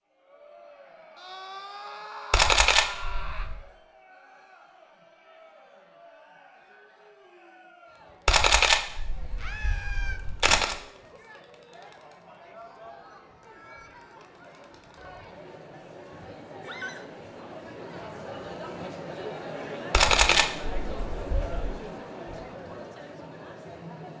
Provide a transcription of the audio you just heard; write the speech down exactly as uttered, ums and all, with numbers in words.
(no speech)